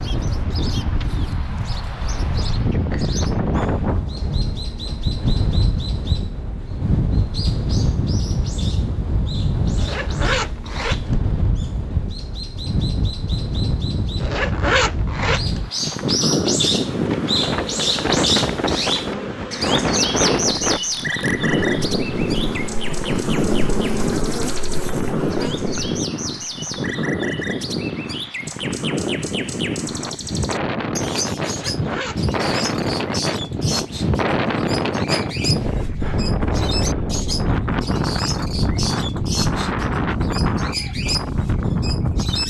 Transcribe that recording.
(no speech)